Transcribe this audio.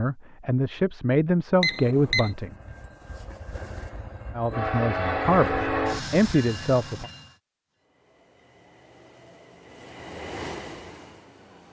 and the ships made themselves gay with bunting. All this noise in the harbor emptied itself upon